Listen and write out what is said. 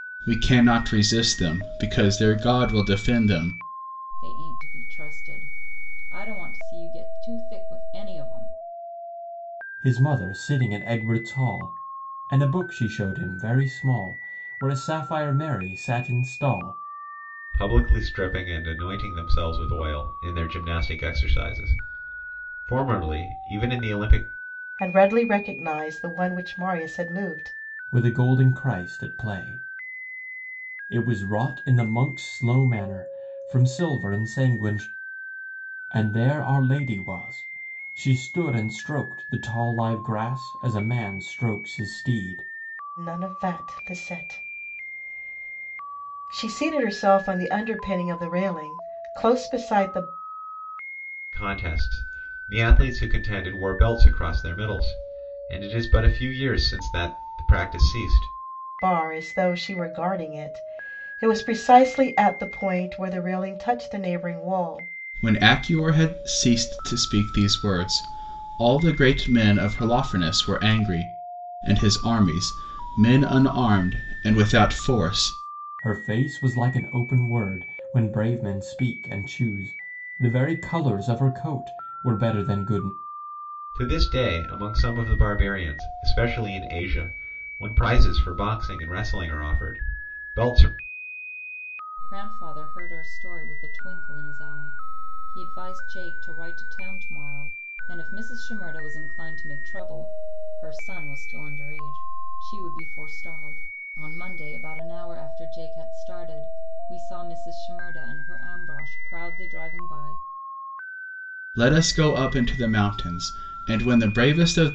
We cannot resist them, because their God will defend them. They ain't to be trusted. I don't want to see you get too thick with any of them. His mother sitting in Egbert's hall, and a book she showed him very small, where a sapphire Mary sat in stall, publicly stripping and anointing themselves with oil in their gymnastic exercises. Formerly, even in the Olympic, had readily recognized the one which Marius had moved, with a golden Christ at play. It was wrought in the monk's slow manner, from silver ensanguined, and there Our Lady was. She stood and stroked the tall live grass as a man strokes his steed. None of that, Lisette. She seated herself on the underpinning of the railing, close beside the contests. The athletes who contended wore belts across their middles, and it is but a few years since that the practice ceased. Bar, as though she were guarding it. It was precisely at the point where the railing touched the neighboring wall. When Achior had ceased to speak these words, all the great men of Holofernes were angry, and his armies, men unarmed and without force. Her face was like an open word, when brave men speak and choose. The very colours of her coat were better than good. To this day, among some of the barbarians, especially in Asia, when prizes for boxing and wrestling are offered, belts are... Grandfather heard our story with a twinkle in his eye. He advised Jake to ride to town tomorrow. Then if Mrs. Shimerda was inclined to make trouble, her son was still underage, she would be forestalled. On Monday, about an hour after Jake had started, we saw Mrs. Shimerda and her Ambrosch proudly driving by. Let us go up into the mountains, and when the bravest of